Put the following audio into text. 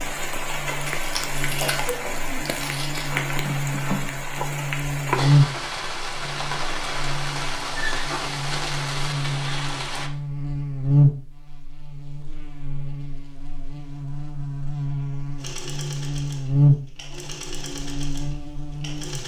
(no speech)